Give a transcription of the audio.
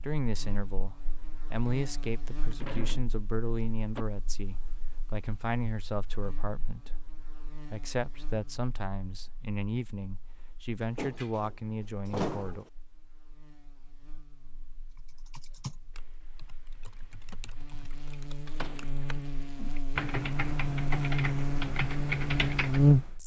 During this interval, Emily escaped the persecutions of Bertolini and Verezzi by confining herself to her apartment, except that sometimes, in an evening, she ventured to walk in the adjoining corridor.